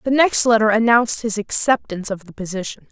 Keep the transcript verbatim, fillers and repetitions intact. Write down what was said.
The next letter announced his acceptance of the position.